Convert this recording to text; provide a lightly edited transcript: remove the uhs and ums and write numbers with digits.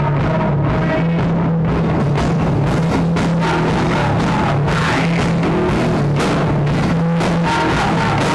(no speech)